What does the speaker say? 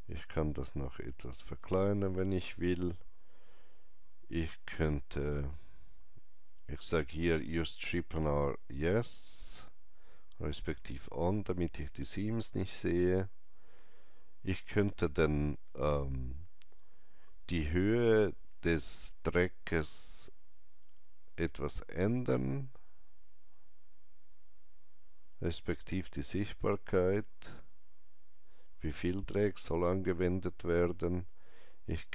Ich kann das noch etwas verkleinern, wenn ich will. Ich könnte, ich sage hier Use Trepanel Yes, respektive On, damit ich die Seams nicht sehe. Ich könnte dann die Höhe des Dreckes etwas ändern, respektive die Sichtbarkeit. Wie viel Dreck soll angewendet werden? Ich